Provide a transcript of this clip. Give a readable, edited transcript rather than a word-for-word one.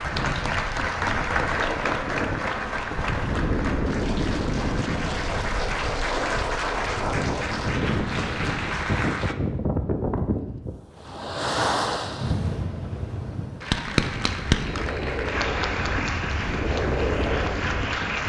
(no speech)